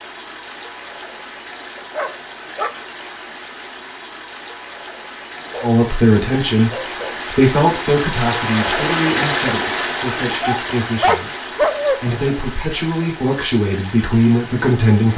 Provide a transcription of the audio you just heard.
All up their attention, they felt their capacity totally unfitted for such dispositions, and they perpetually fluctuated between the contending